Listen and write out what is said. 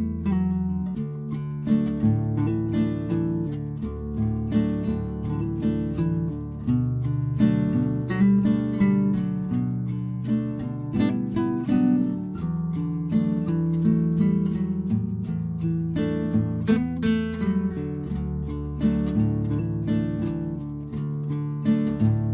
(no speech)